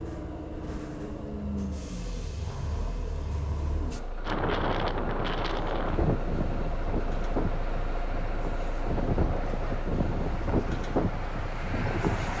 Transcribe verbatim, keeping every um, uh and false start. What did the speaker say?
(no speech)